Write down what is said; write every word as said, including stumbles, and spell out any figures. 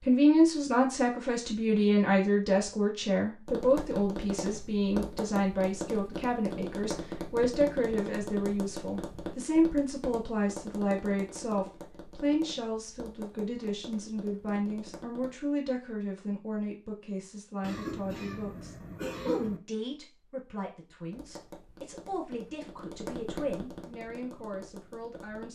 Convenience was not sacrificed to beauty in either desk or chair, but both the old pieces, being designed by skilled cabinet makers, were as decorative as they were useful. The same principle applies to the library itself. Plain shelves filled with good editions and good bindings are more truly decorative than ornate bookcases lined with tawdry books. "Oh, indeed," replied the twins. "It's awfully difficult to be a twin." Nary in chorus of hurled iron